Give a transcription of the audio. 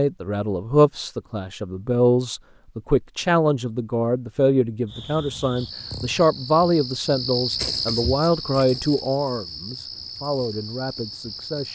The rattle of hoofs, the clash of the bells, the quick challenge of the guard, the failure to give the countersign, the sharp volley of the sentinels, and the wild cry to arms followed in rapid succession.